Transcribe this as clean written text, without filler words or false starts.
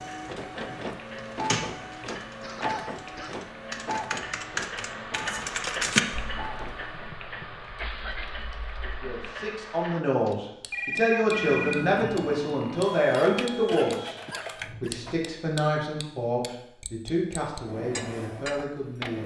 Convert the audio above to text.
6 on the nose. You tell your children never to whistle until they are out of the woods. With sticks for knives and forks, the two castaways made a fairly good meal.